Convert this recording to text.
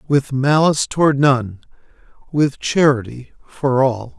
with malice toward none, with charity for all.